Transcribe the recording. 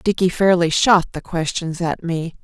Dickie fairly shot the questions at me.